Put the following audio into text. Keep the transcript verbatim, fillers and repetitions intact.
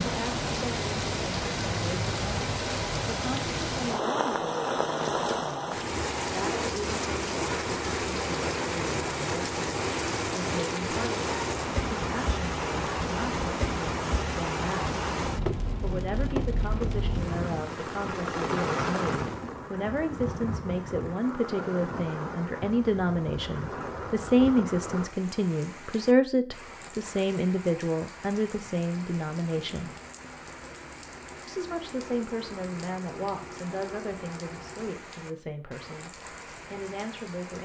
Whatever be the composition whereof the complex idea is made, whenever existence makes it one particular thing under any denomination, the same existence continued preserves it the same individual under the same denomination. This is much the same person as the man that walks and does other things in his sleep is the same person, and is answerable for